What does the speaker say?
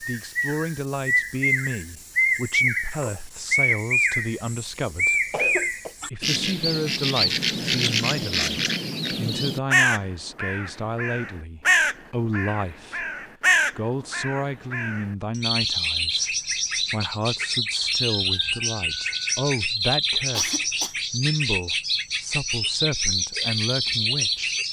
the exploring delight be in me, which impelleth sails to the undiscovered. If the seafarer's delight be in my delight, into thine eyes gaze dilatedly, O life! Gold saw I gleam in thy night eyes, my heart stood still with delight. Oh, that cursed, nimble, supple serpent and lurking witch!